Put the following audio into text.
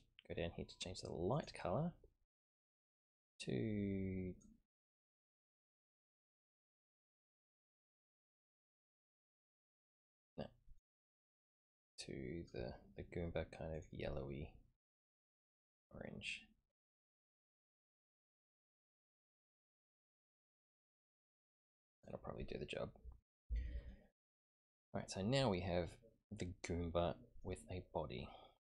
Go down here to change the light color to the Goomba kind of yellowy orange. That'll probably do the job. Alright, so now we have the Goomba with a body.